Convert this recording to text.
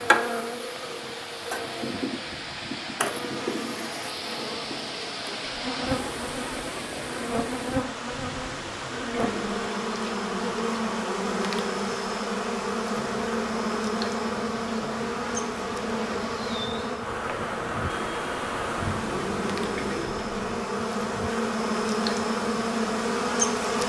(no speech)